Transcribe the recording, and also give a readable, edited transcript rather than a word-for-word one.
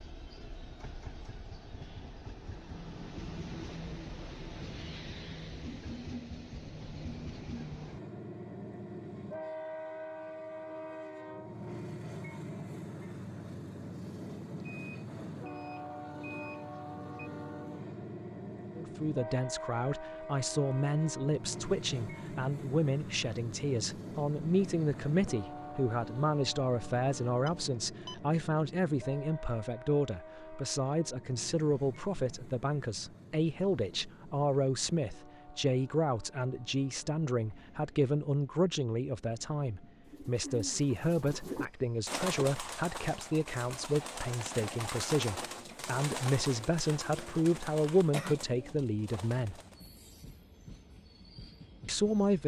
Through the dense crowd, I saw men's lips twitching and women shedding tears. On meeting the committee, who had managed our affairs in our absence, I found everything in perfect order, besides a considerable profit at the bankers. A. Hilditch, R.O. Smith, J. Grout and G. Standring had given ungrudgingly of their time. Mr. C. Herbert, acting as treasurer, had kept the accounts with painstaking precision, and Mrs. Besant had proved how a woman could take the lead of men. I saw my